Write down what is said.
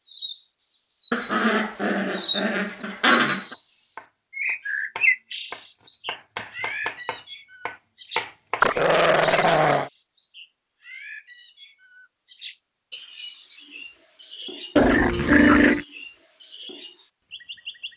(no speech)